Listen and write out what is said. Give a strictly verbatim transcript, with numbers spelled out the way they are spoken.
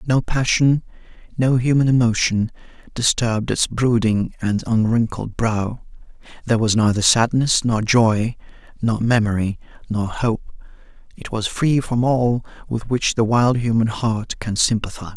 No passion, no human emotion disturbed its brooding and unwrinkled brow. There was neither sadness nor joy, nor memory nor hope. It was free from all with which the wild human heart can sympathize.